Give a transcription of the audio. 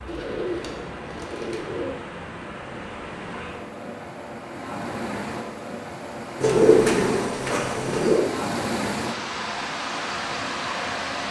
(no speech)